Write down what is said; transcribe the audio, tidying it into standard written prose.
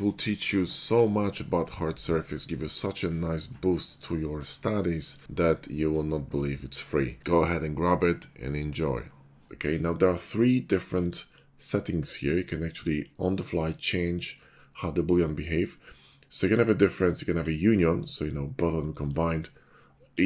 will teach you so much about hard surface, give you such a nice boost to your studies that you will not believe it's free. Go ahead and grab it and enjoy. Okay, now there are 3 different settings here. You can actually on the fly change how the boolean behave. So you can have a difference, you can have a union, so you know both of them combined.